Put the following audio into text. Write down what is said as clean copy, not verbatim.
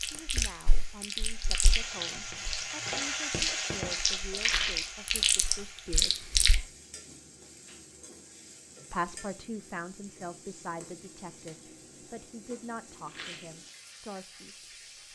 Now, on being settled at home, had easily observed the real state of his sister's spirits. Passepartout found himself beside the detective, but he did not talk to him. Darcy,